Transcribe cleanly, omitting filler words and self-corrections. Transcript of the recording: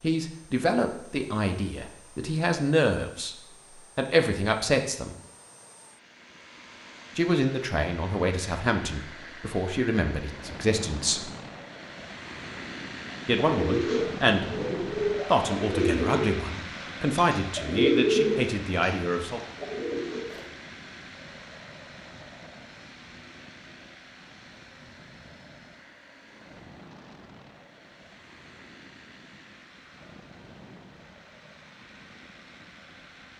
He's developed the idea that he has nerves and everything upsets them. She was in the train on her way to Southampton before she remembered its existence. Yet one woman, and not an altogether ugly one, confided to me that she hated the idea of salt.